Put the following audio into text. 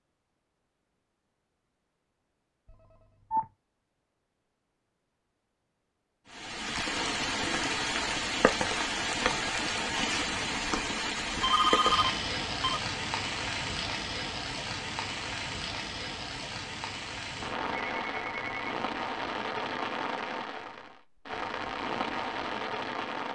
(no speech)